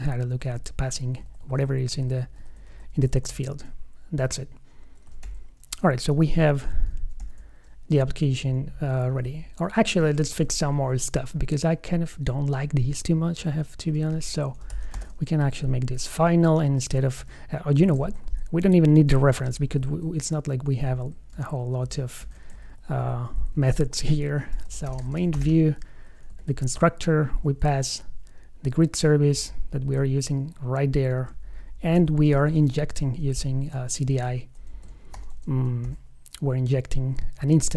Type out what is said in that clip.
had a look at passing whatever is in the text field. That's it. All right, so we have the application ready. Or actually, let's fix some more stuff, because I kind of don't like these too much, I have to be honest. So we can actually make this final, and instead of you know what, we don't even need the reference, because it's not like we have a whole lot of methods here. So main view, the constructor, we pass the grid service that we are using right there, and we are injecting using CDI. We're injecting an instance